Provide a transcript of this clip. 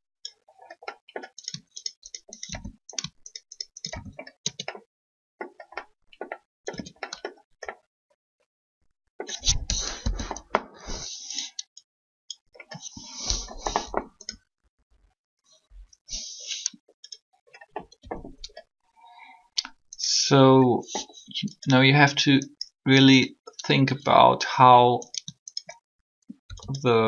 So now you have to really think about how the